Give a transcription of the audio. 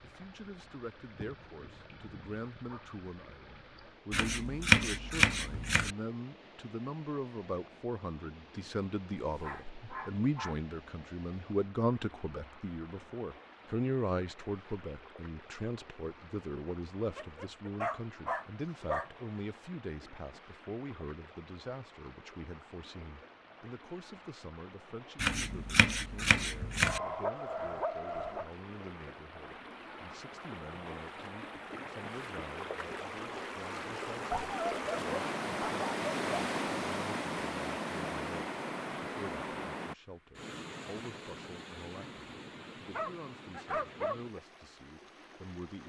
The fugitives directed their course to the Grand Manitoulin Island, where they remained for a short time, and then, to the number of about 400, descended the Ottawa, and rejoined their countrymen who had gone to Quebec the year before. Turn your eyes toward Quebec and transport thither what is left of this ruined country. And in fact, only a few days passed before we heard of the disaster which we had foreseen. In the course of the summer, the French began to bear, and a band of Iroquois was prowling in the neighborhood, and 60 men went out to meet them. Some were drowned, while others drowned themselves. Shelter, all with bustle and alacrity. The Hurons themselves were no less deceived than were the